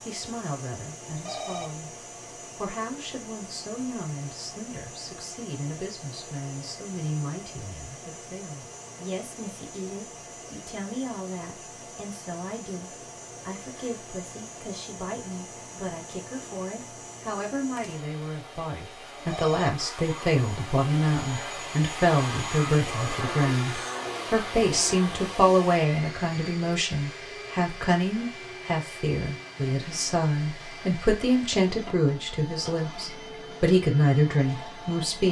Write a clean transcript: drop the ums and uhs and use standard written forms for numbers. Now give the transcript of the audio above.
He smiled at her, at his folly. For how should one so young and slender succeed in a business wherein so many mighty men have failed? Yes, Missy Edith, you tell me all that, and so I do. I forgive Pussy, 'cause she bite me, but I kick her for it. However mighty they were of body, at the last they failed upon the mountain, and fell with their burden to the ground. Her face seemed to fall away in a kind of emotion, half cunning, half fear, lay at his side, and put the enchanted brewage to his lips. But he could neither drink nor speak.